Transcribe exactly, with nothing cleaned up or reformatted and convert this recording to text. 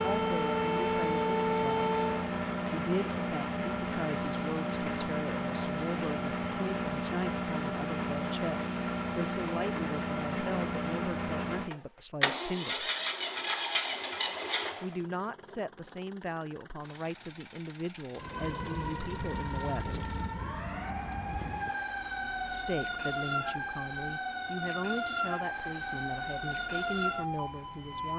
Also, in this I would emphasize, he did in fact emphasize his words to a terrorist, Wilbur pointing his knife upon the other fell's chest, though so lightly was the knife held that Wilbur felt nothing but the slightest tingle. We do not set the same value upon the rights of the individual as we do people in the West. "Mistake," said Ling Chu calmly. "You have only to tell that policeman that I have mistaken you for Milburgh, who was one